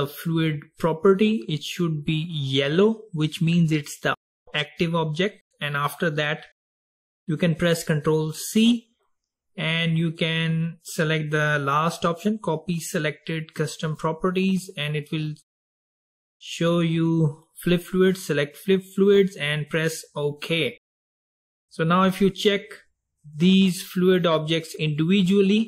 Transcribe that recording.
fluid property, it should be yellow, which means it's the active object. And after that, you can press Ctrl C and you can select the last option, copy selected custom properties, and it will show you flip fluids. Select flip fluids and press OK. So now if you check these fluid objects individually,